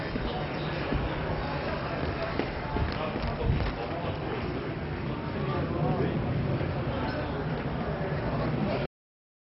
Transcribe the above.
(no speech)